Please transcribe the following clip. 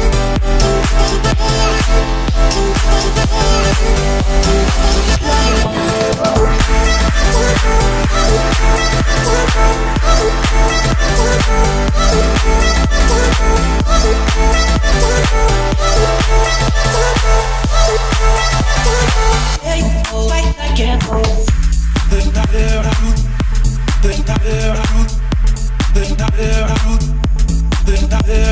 (no speech)